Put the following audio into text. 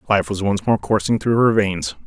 Life was once more coursing through her veins.